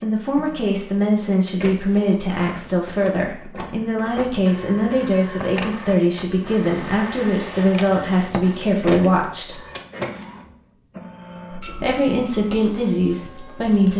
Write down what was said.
In the former case, the medicine should be permitted to act still further. In the latter case, another dose of Apis 30 should be given, after which the result has to be carefully watched. Every incipient disease, by means of